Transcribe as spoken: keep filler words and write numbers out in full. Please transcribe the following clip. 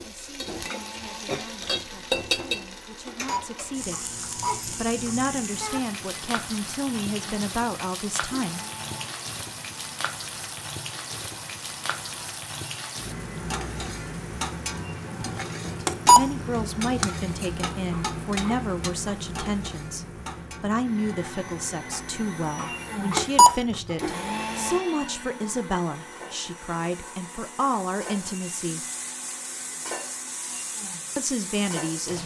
which have not succeeded. But I do not understand what Captain Tilney has been about all this time. Many girls might have been taken in, for never were such attentions. But I knew the fickle sex too well. When she had finished it, "So much for Isabella," she cried, "and for all our intimacy." As his vanities is